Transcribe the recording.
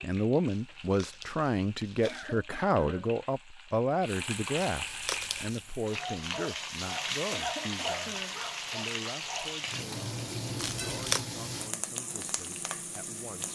and the woman was trying to get her cow to go up a ladder to the grass, and the poor thing just not going. And they left towards home, at once